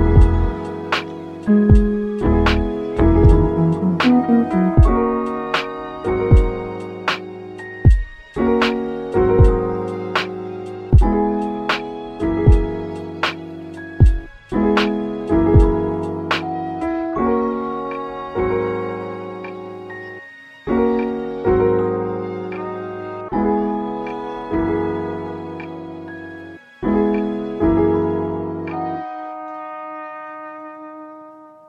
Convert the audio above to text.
(no speech)